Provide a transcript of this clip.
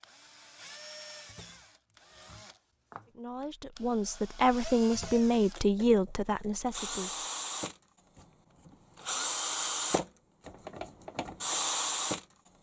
Acknowledged at once that everything must be made to yield to that necessity.